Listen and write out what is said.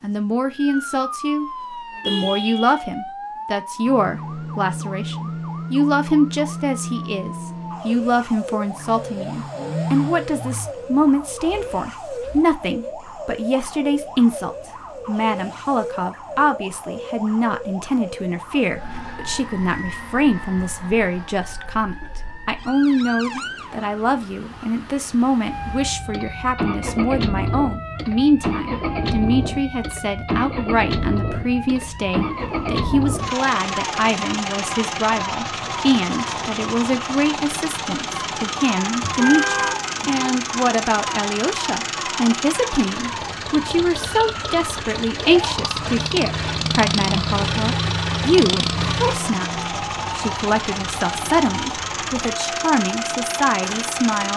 And the more he insults you, the more you love him. That's your laceration. You love him just as he is. You love him for insulting you. And what does this moment stand for? Nothing but yesterday's insult. Madame Holikov obviously had not intended to interfere, but she could not refrain from this very just comment. I only know that I love you, and at this moment wish for your happiness more than my own. Meantime, Dmitri had said outright on the previous day that he was glad that Ivan was his rival, and that it was a great assistance to him, Dmitri. And what about Alyosha and his opinion, which you were so desperately anxious to hear? Cried Madame Holikov. You, of course not. She collected herself suddenly, with a charming society smile.